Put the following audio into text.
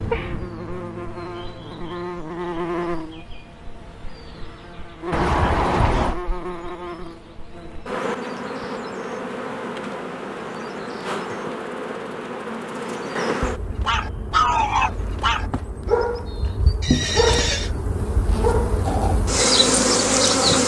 (no speech)